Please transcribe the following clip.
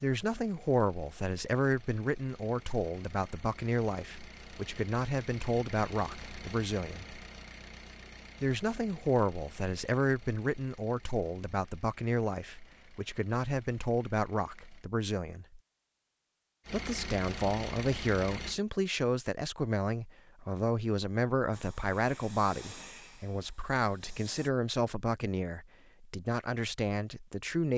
There's nothing horrible that has ever been written or told about the Buccaneer life which could not have been told about Rock, the Brazilian. There's nothing horrible that has ever been written or told about the Buccaneer life which could not have been told about Rock, the Brazilian. But this downfall of a hero simply shows that Esquemeling, although he was a member of the piratical body and was proud to consider himself a buccaneer, did not understand the true nature